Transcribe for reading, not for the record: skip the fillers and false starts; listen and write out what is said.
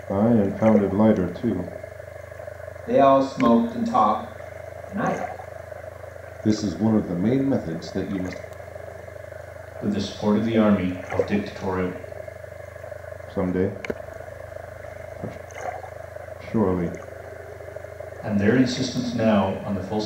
And found it lighter too. They all smoked and talked, and I... This is one of the main methods that you must... With the support of the army, how dictatorial. Someday. Surely. And their insistence now on the full